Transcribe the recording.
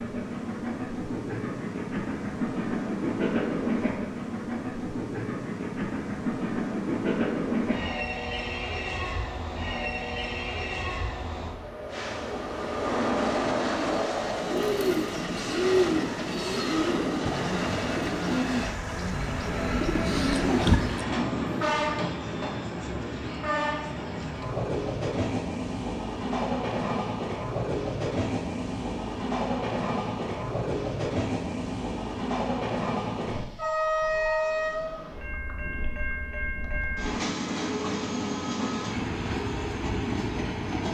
(no speech)